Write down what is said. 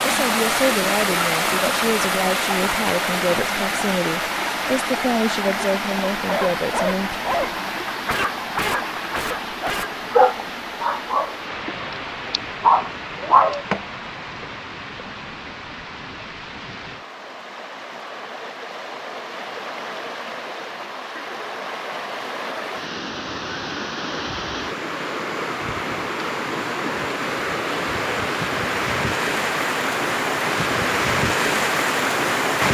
SID is so divided now that she is obliged to retire from Gilbert's proximity, lest the family should observe her more than Gilbert's